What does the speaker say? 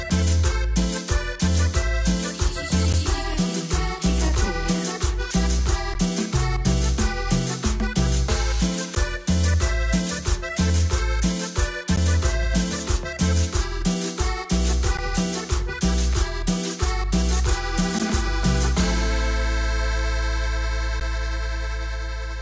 (no speech)